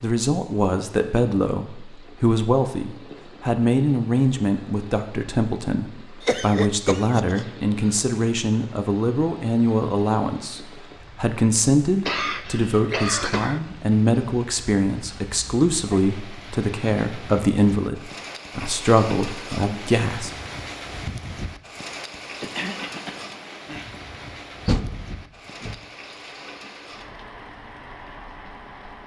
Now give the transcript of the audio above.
The result was that Bedloe, who was wealthy, had made an arrangement with Dr. Templeton, by which the latter, in consideration of a liberal annual allowance, had consented to devote his time and medical experience exclusively to the care of the invalid. I struggled, I gasped.